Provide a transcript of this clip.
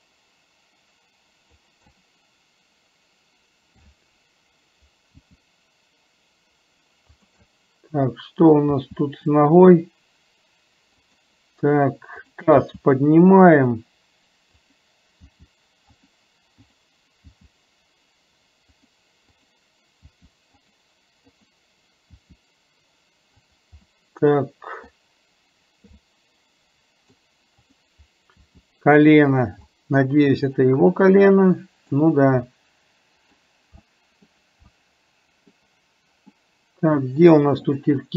Так, что у нас тут с ногой? Так, таз поднимаем. Так, колено. Надеюсь, это его колено. Ну да. Так, где у нас тут кирки?